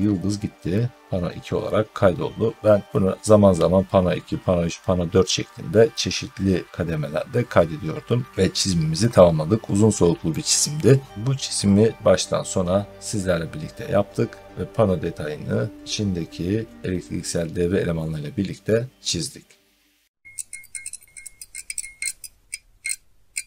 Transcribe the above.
Yıldız gitti. Pano 2 olarak kaydoldu. Ben bunu zaman zaman Pano 2, Pano 3, Pano 4 şeklinde çeşitli kademelerde kaydediyordum. Ve çizimimizi tamamladık. Uzun soluklu bir çizimdi. Bu çizimi baştan sona sizlerle birlikte yaptık. Ve pano detayını içindeki elektriksel devre elemanlarıyla birlikte çizdik.